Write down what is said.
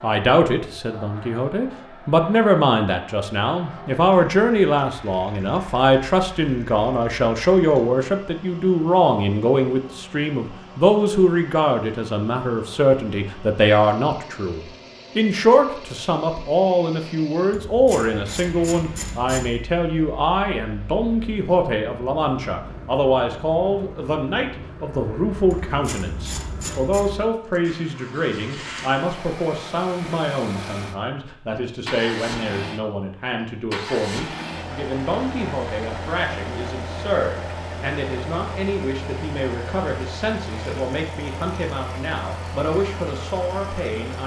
"I doubt it," said Don Quixote, "but never mind that just now. If our journey lasts long enough, I trust in God I shall show your worship that you do wrong in going with the stream of those who regard it as a matter of certainty that they are not true. In short, to sum up all in a few words, or in a single one, I may tell you I am Don Quixote of La Mancha, otherwise called the Knight of the Rueful Countenance. Although self-praise is degrading, I must perforce sound my own sometimes, that is to say, when there is no one at hand to do it for me. Giving Don Quixote a thrashing is absurd, and it is not any wish that he may recover his senses that will make me hunt him out now, but a wish for the sore pain